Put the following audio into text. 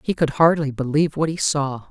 He could hardly believe what he saw.